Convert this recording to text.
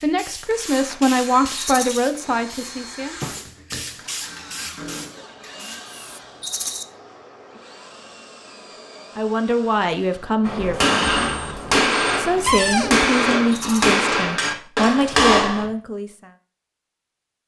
The next Christmas, when I walked by the roadside to see Santa, I wonder why you have come here. So saying, he pleasingly embraced him. One might hear the melancholy sound.